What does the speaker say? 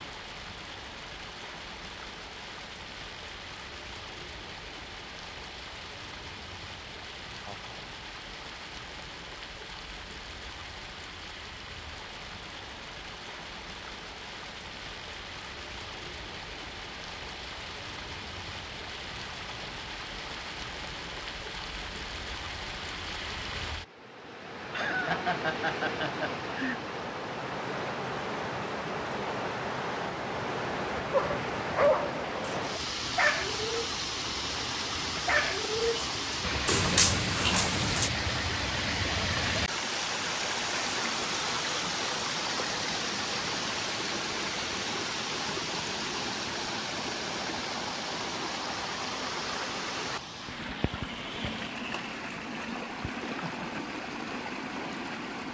(no speech)